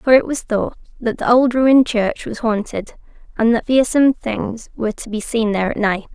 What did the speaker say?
for it was thought that the old ruined church was haunted, and that fearsome things were to be seen there at night.